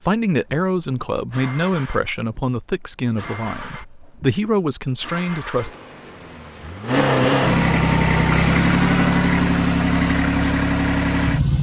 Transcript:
Finding that arrows and club made no impression upon the thick skin of the lion, the hero was constrained to trust.